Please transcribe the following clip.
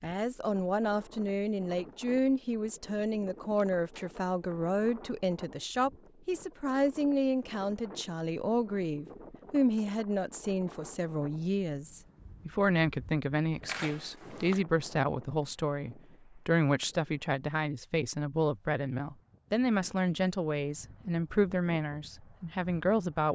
As on one afternoon in late June he was turning the corner of Trafalgar Road to enter the shop, he surprisingly encountered Charlie Orgreave, whom he had not seen for several years. Before Nan could think of any excuse, Daisy burst out with the whole story, during which Stuffy tried to hide his face in a bowl of bread and milk. Then they must learn gentle ways, and improve their manners, and having girls about